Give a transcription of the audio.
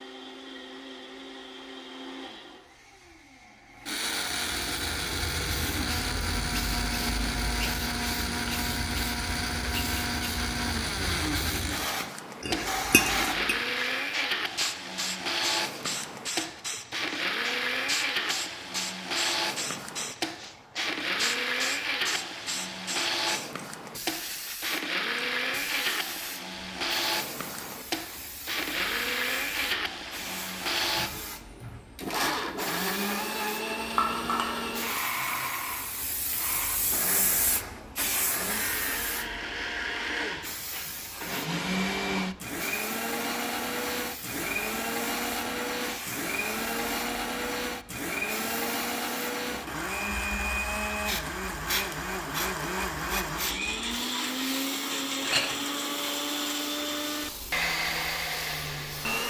(no speech)